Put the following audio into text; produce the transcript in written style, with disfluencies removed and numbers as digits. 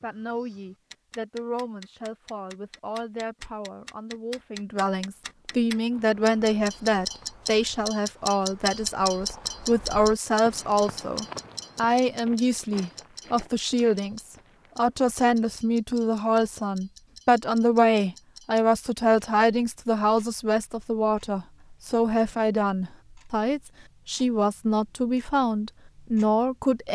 But know ye, that the Romans shall fall with all their power on the wolfing dwellings, deeming that when they have that, they shall have all that is ours, with ourselves also. I am Gisli, of the Shieldings. Otto sendeth me to the Hallson, but on the way I was to tell tidings to the houses west of the water. So have I done. Besides, she was not to be found, nor could